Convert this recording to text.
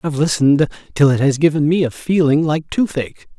I've listened till it has given me a feeling like toothache.